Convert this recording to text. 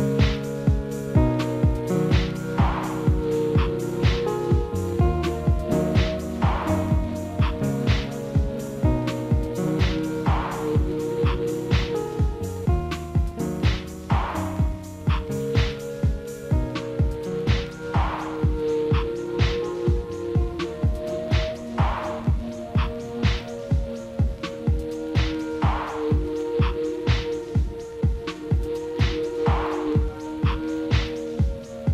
(no speech)